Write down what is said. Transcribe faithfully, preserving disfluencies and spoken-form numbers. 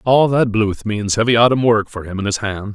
All that Bluth means heavy autumn work for him and his hand.